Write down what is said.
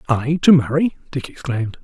I to marry? Dick exclaimed.